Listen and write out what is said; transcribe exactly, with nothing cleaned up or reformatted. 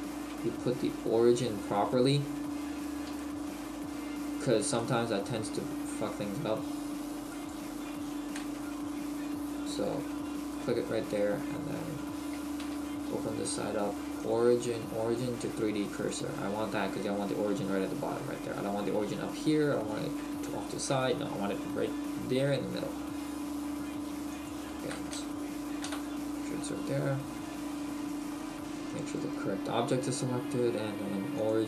you put the origin properly, because sometimes that tends to fuck things up. So click it right there and then open this side up. Origin, origin to three D cursor. I want that because I want the origin right at the bottom right there. I don't want the origin up here. I don't want it to off to the side. No, I want it right there in the middle. Okay, sure it's right there. Make sure the correct object is selected, and then origin.